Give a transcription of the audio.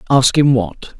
Ask him what?